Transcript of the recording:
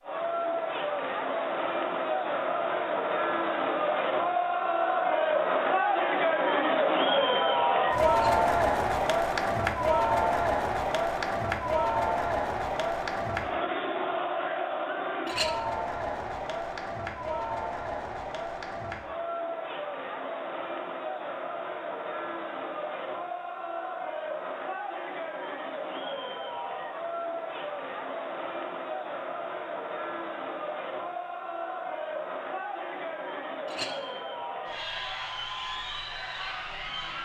(no speech)